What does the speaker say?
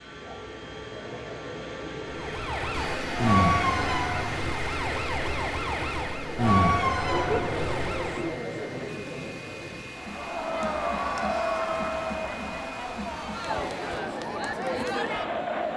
(no speech)